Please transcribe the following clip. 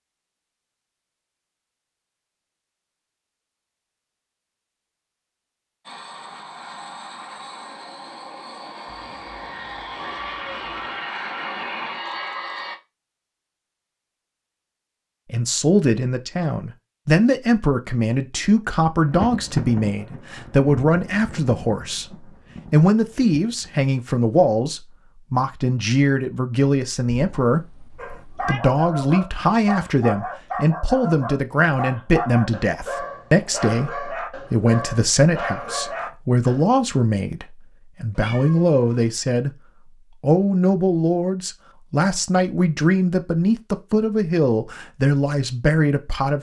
and sold it in the town. Then the emperor commanded 2 copper dogs to be made that would run after the horse. And when the thieves, hanging from the walls, mocked and jeered at Virgilius and the emperor, the dogs leaped high after them and pulled them to the ground and bit them to death. Next day, they went to the Senate house, where the laws were made, and bowing low, they said, "O noble lords, last night we dreamed that beneath the foot of a hill there lies buried a pot of